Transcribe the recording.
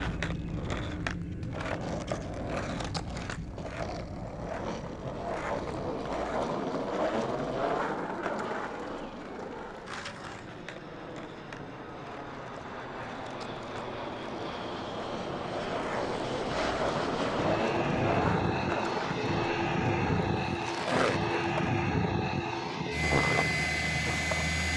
(no speech)